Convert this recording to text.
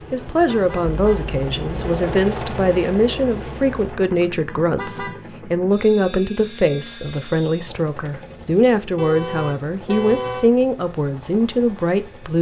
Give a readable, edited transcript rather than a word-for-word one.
His pleasure upon those occasions was evinced by the emission of frequent good-natured grunts in looking up into the face of the friendly stroker. Soon afterwards, however, he went singing upwards into the bright blue